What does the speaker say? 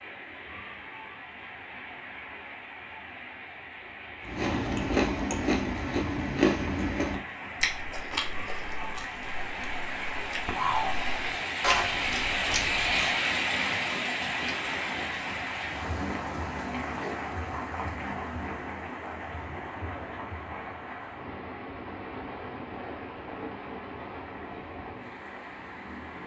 (no speech)